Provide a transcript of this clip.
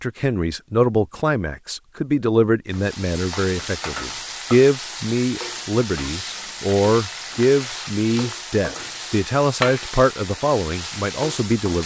Patrick Henry's notable climax could be delivered in that manner very effectively. Give me liberty, or give me death. The italicized part of the following might also be delivered